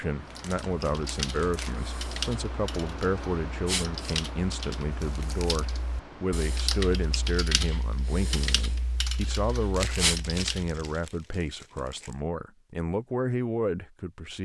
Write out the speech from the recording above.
Not without its embarrassments, since a couple of barefooted children came instantly to the door, where they stood and stared at him unblinkingly. He saw the Russian advancing at a rapid pace across the moor, and look where he would, could perceive